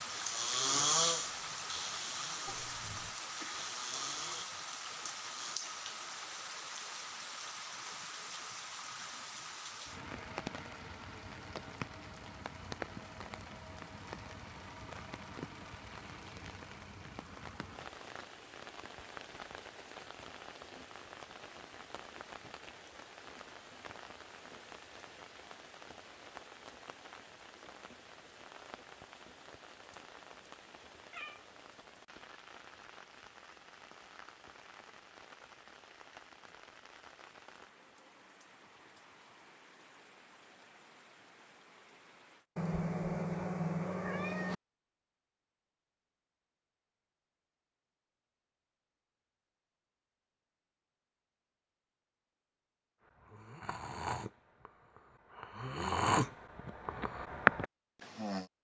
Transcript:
Hmm.